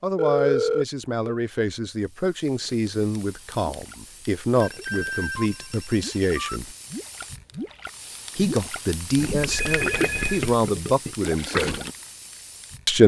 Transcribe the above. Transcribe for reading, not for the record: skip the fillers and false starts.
Otherwise, Mrs. Mallory faces the approaching season with calm, if not with complete appreciation. He got the DSA. He's rather bucked with himself.